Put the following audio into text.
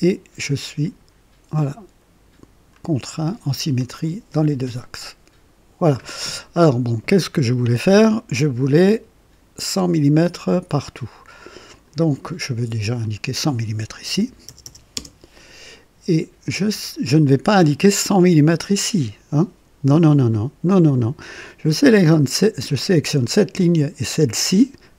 et je suis voilà, contraint en symétrie dans les deux axes. Voilà. Alors bon, qu'est-ce que je voulais faire? Je voulais 100 mm partout. Donc je vais déjà indiquer 100 mm ici. Et je ne vais pas indiquer 100 mm ici. Hein? Non, non, non, non, non, non, non. Je sélectionne cette ligne et celle-ci,